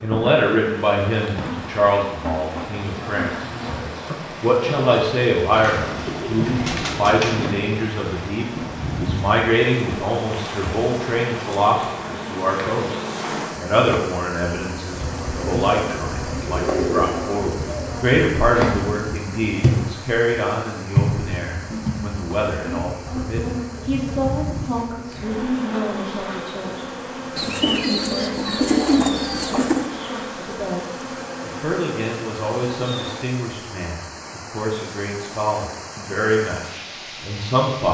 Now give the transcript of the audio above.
In a letter written by him to Charles the Bald, King of France, "What shall I say of Ireland, who, despising the dangers of the deep, is migrating with almost her whole train of philosophers to our coast, and other foreign evidences of a like kind might be brought forward?" The greater part of the work, indeed, was carried on in the open air, when the weather at all permitted. He saw the flock of swooning crows on the church, the passing birds, and heard the shrieks of the dead. At Burlingame was always some distinguished man, of course a great scholar, very much, and some thought